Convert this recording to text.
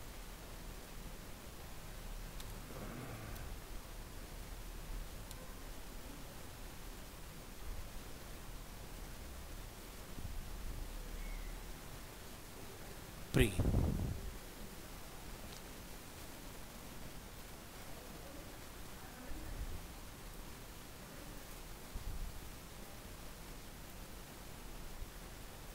Pray.